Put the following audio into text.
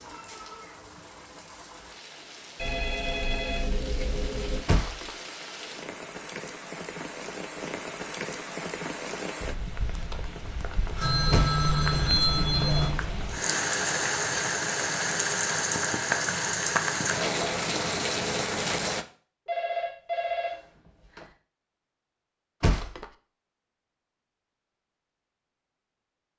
(no speech)